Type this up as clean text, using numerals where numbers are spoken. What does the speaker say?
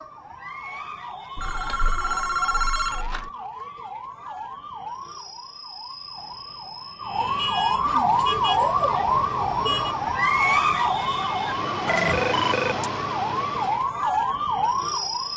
(no speech)